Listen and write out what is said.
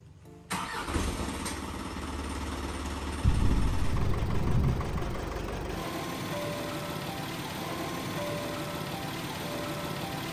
(no speech)